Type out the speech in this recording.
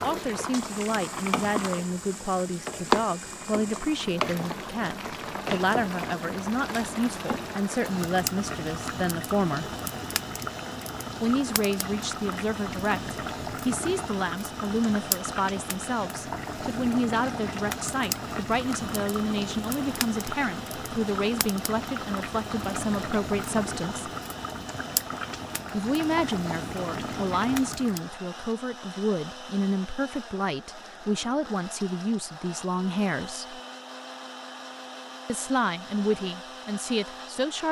Authors seem to delight in exaggerating the good qualities of the dog, while they depreciate those of the cat. The latter, however, is not less useful, and certainly less mischievous, than the former. When these rays reach the observer direct, he sees the lamps, or luminiferous bodies themselves, but when he is out of their direct sight, the brightness of their illumination only becomes apparent through the rays being collected and reflected by some appropriate substance. If we imagine, therefore, a lion stealing through a covert of wood in an imperfect light, we shall at once see the use of these long hairs. It is sly and witty, and seeth so sharp